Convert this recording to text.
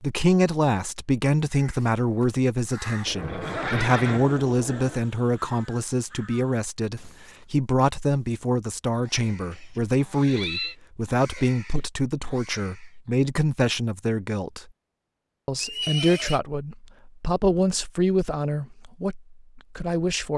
The king at last began to think the matter worthy of his attention, and having ordered Elizabeth and her accomplices to be arrested, he brought them before the Star Chamber, where they freely, without being put to the torture, made confession of their guilt. And dear Trotwood, Papa once free with honor, what could I wish for?